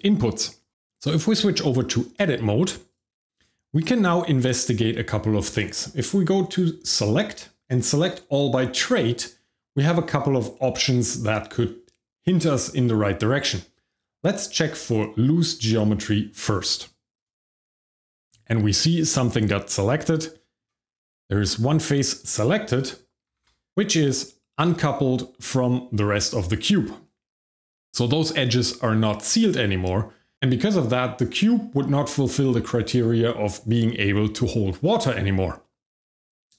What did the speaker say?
inputs. So if we switch over to edit mode, we can now investigate a couple of things. If we go to select and select all by trait, we have a couple of options that could hint us in the right direction. Let's check for loose geometry first. And we see something got selected. There is one face selected, which is uncoupled from the rest of the cube. So those edges are not sealed anymore. And because of that, the cube would not fulfill the criteria of being able to hold water anymore.